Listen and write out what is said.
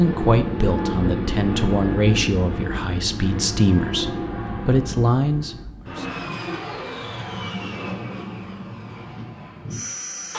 isn't quite built on the 10-to-1 ratio of your high-speed steamers, but its lines